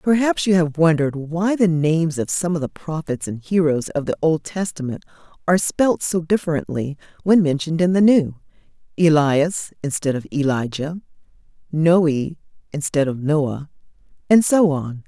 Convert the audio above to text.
Perhaps you have wondered why the names of some of the prophets and heroes of the Old Testament are spelt so differently when mentioned in the New. Elias instead of Elijah, Noe instead of Noah, and so on.